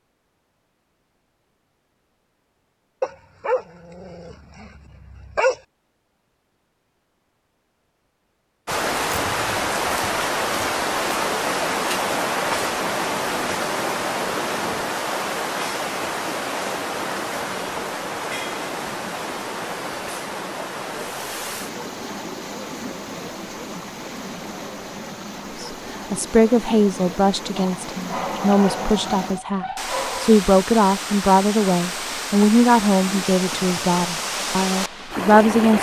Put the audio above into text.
A sprig of hazel brushed against him and almost pushed off his hat, so he broke it off and brought it away, and when he got home he gave it to his daughter. He rubs against